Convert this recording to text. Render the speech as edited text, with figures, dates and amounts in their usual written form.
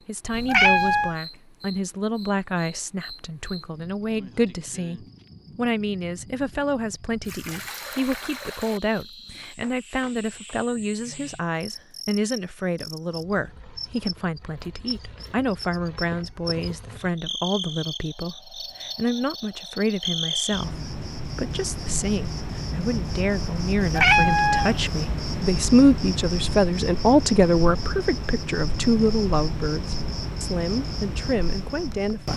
His tiny bill was black, and his little black eyes snapped and twinkled in a way good to see. What I mean is, if a fellow has plenty to eat, he will keep the cold out, and I've found that if a fellow uses his eyes and isn't afraid of a little work, he can find plenty to eat. I know Farmer Brown's boy is the friend of all the little people, and I'm not much afraid of him myself. But just the same, I wouldn't dare go near enough for him to touch me. They smoothed each other's feathers and altogether were a perfect picture of two little lovebirds, slim and trim and quite dandified.